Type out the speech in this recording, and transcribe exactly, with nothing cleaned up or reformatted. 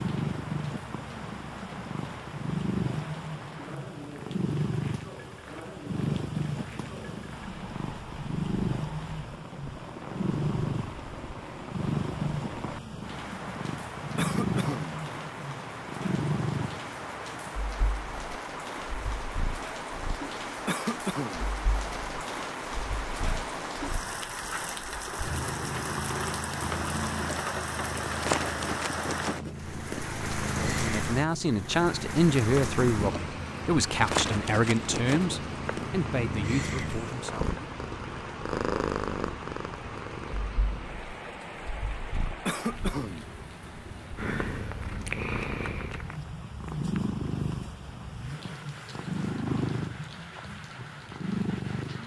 Now seen a chance to injure her through robbing. It was couched in arrogant terms and bade the youth report himself.